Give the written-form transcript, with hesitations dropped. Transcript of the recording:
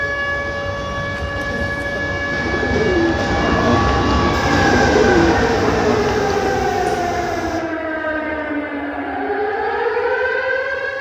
(no speech)